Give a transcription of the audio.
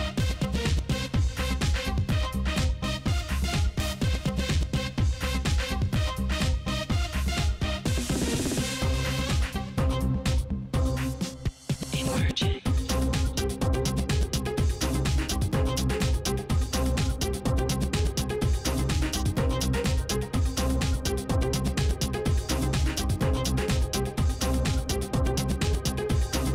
(no speech)